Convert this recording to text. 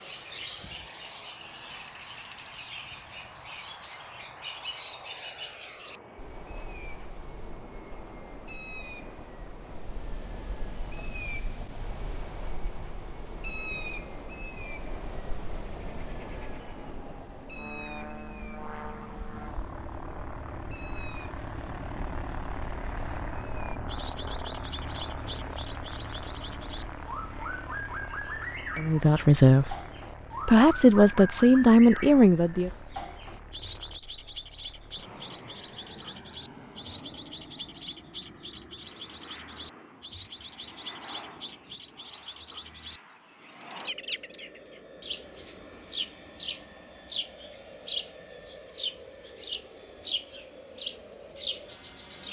And without reserve. Perhaps it was that same diamond earring that the